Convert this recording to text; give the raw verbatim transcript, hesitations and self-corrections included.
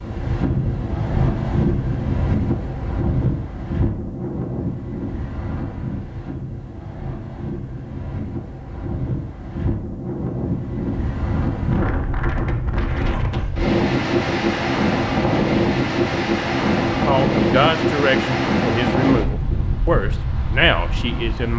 God's direction for his removal. Worse, now she is in